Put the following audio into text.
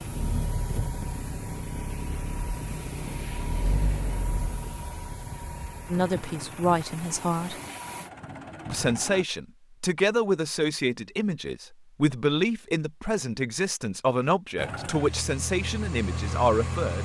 Another piece right in his heart. Sensation, together with associated images, with belief in the present existence of an object to which sensation and images are referred,